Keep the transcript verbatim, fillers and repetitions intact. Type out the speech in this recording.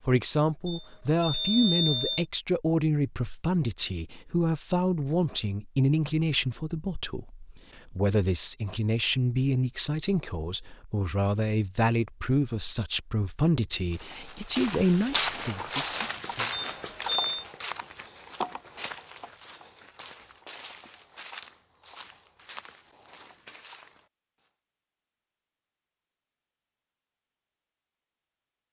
For example, there are few men of extraordinary profundity who are found wanting in an inclination for the bottle, whether this inclination be an exciting cause, or rather a valid proof of such profundity. It is a nice thing.